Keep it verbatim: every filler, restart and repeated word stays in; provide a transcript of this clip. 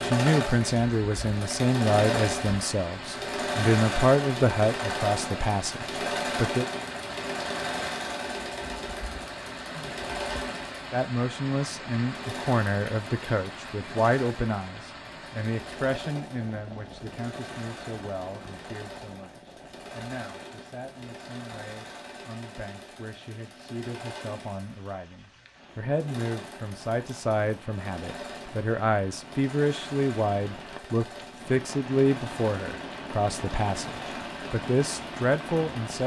She knew Prince Andrew was in the same ride as themselves, and in a part of the hut across the passage, but that, that motionless in the corner of the coach with wide open eyes, and the expression in them which the Countess knew so well and feared so much. And now she sat in the same way on the bench where she had seated herself on arriving. Her head moved from side to side from habit, but her eyes, feverishly wide, looked fixedly before her, across the passage. But this dreadful and